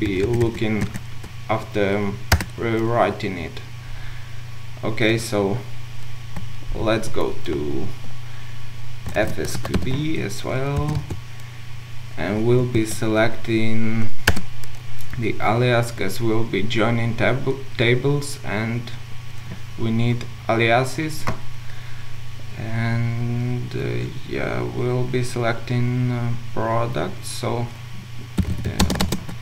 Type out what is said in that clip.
be looking after writing it. Okay, so let's go to FSQB as well, and we'll be selecting the alias because we'll be joining tables and we need aliases, and yeah, we'll be selecting products, so